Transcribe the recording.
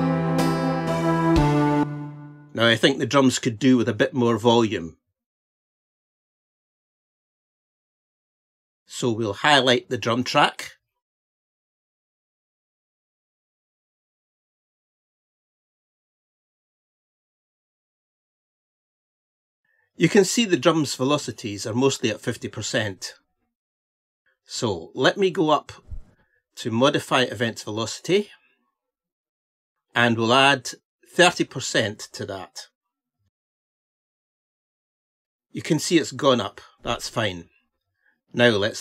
Now I think the drums could do with a bit more volume. So we'll highlight the drum track. You can see the drum's velocities are mostly at 50%. So let me go up to modify event velocity and we'll add 30% to that. You can see it's gone up, that's fine. Now let's